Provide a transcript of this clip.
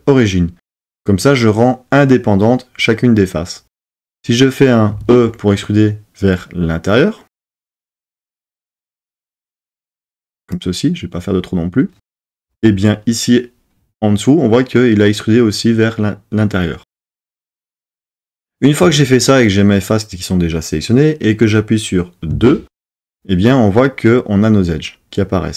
origine. Comme ça, je rends indépendante chacune des faces. Si je fais un E pour extruder vers l'intérieur, comme ceci, je ne vais pas faire de trop non plus, et bien ici, en dessous, on voit qu'il a extrudé aussi vers l'intérieur. Une fois que j'ai fait ça et que j'ai mes faces qui sont déjà sélectionnées, et que j'appuie sur 2, eh bien on voit qu'on a nos edges qui apparaissent.